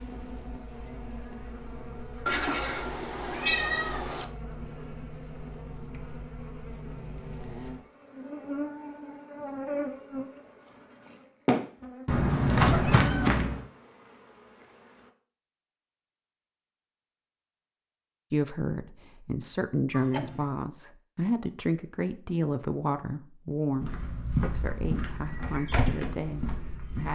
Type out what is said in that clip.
You have heard in certain German spas. I had to drink a great deal of the water, warm, 6 or 8 half pints of it a day.